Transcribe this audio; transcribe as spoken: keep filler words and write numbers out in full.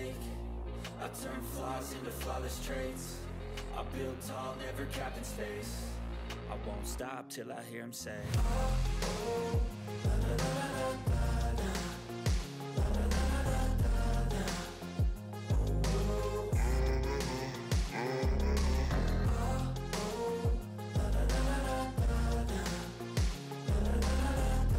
I turn flaws into flawless traits. I build tall, never capped in space. I won't stop till I hear him say, oh, oh, la la la la la la, la la la la la la, oh, oh, oh, la la la la la la, la la la la la.